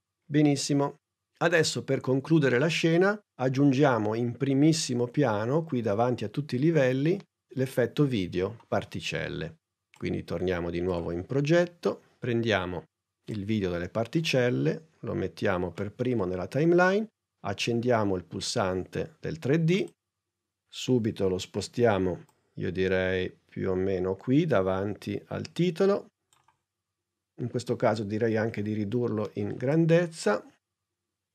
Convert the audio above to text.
Benissimo. Adesso per concludere la scena aggiungiamo in primissimo piano, qui davanti a tutti i livelli, l'effetto video particelle. Quindi torniamo di nuovo in progetto, prendiamo il video delle particelle, lo mettiamo per primo nella timeline, accendiamo il pulsante del 3D, subito lo spostiamo, io direi più o meno qui davanti al titolo, in questo caso direi anche di ridurlo in grandezza,